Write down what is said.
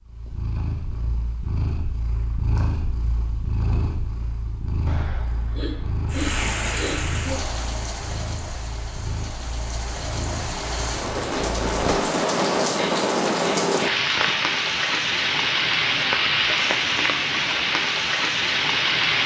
(no speech)